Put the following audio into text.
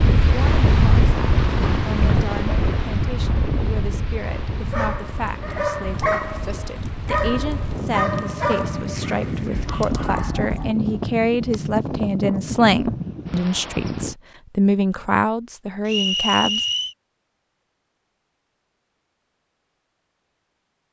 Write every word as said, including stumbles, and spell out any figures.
One of the causes, when they die on the plantation, were the spirit, if not the fact, of slavery persisted. The agent said his face was striped with court plaster, and he carried his left hand in a sling. In streets, the moving crowds, the hurrying cabs,